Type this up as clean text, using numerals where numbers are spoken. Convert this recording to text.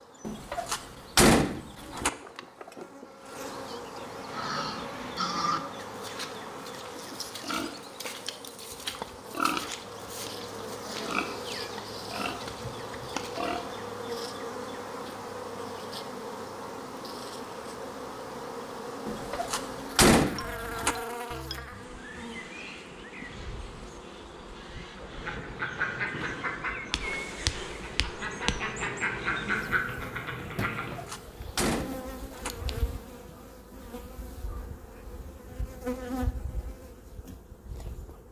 (no speech)